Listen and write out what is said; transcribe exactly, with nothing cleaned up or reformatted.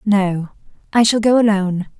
No, I shall go alone.